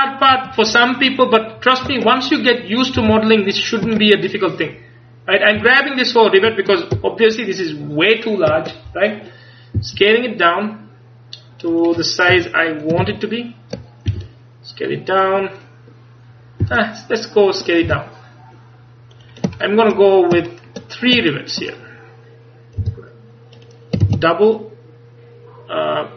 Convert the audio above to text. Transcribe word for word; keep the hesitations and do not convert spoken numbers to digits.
hard part for some people, but trust me, once you get used to modeling, this shouldn't be a difficult thing. Right? I'm grabbing this whole rivet because obviously this is way too large, right? Scaling it down to the size I want it to be. Scale it down. Ah, let's go scale it down. I'm going to go with three rivets here. Double uh,